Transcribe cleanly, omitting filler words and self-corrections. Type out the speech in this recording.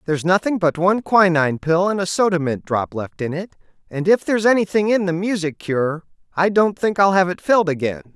There's nothing but one quinine pill and a soda mint drop left in it, and if there's anything in the music cure, I don't think I'll have it filled again.